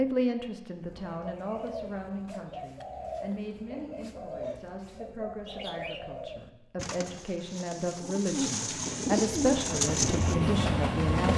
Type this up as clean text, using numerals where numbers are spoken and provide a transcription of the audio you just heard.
Greatly interested the town and all the surrounding country, and made many inquiries as to the progress of agriculture, of education, and of religion, and especially as to the condition of the inhabitants.